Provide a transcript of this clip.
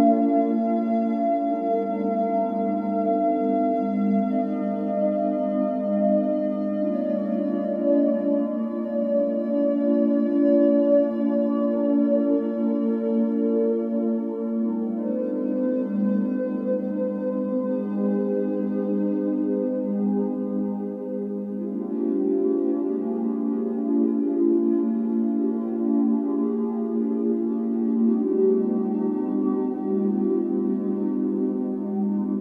(no speech)